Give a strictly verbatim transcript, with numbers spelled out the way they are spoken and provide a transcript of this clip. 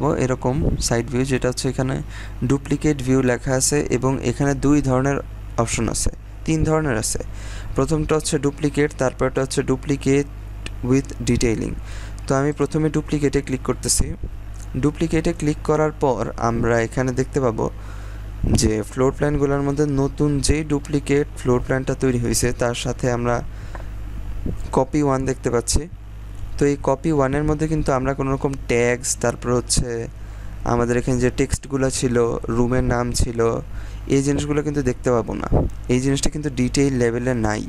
এরকম side view, যেটা হচ্ছে এখানে ডুপ্লিকেট ভিউ লেখা আছে এবং এখানে দুই ধরনের অপশন আছে, তিন ধরনের আছে। প্রথমটা হচ্ছে ডুপ্লিকেট, তারপরটা হচ্ছে ডুপ্লিকেট উইথ ডিটেইলিং। তো আমি প্রথমে ডুপ্লিকেটে ক্লিক করতেছি। ডুপ্লিকেটে ক্লিক করার পর আমরা এখানে দেখতে পাবো যে ফ্লোর প্ল্যানগুলোর মধ্যে নতুন যে ডুপ্লিকেট ফ্লোর প্ল্যানটা তৈরি হয়েছে তার সাথে আমরা কপি ওয়ান দেখতে পাচ্ছি। তো এই কপি ওয়ানের মধ্যে কিন্তু আমরা কোনো রকম ট্যাগস, তারপর হচ্ছে আমাদের এখানে যে টেক্সটগুলো ছিল, রুমের নাম ছিল, এই জিনিসগুলো কিন্তু দেখতে পাবো না। এই জিনিসটা কিন্তু ডিটেইল লেভেলে নাই।